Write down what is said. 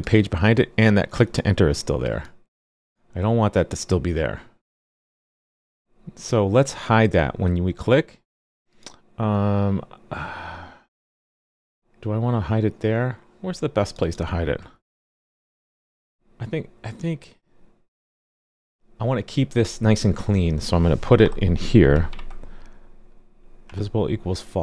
page behind it, and that click to enter is still there. I don't want that to still be there. So let's hide that when we click. Do I want to hide it there? Where's the best place to hide it? I think I want to keep this nice and clean, so I'm going to put it in here. Visible equals false.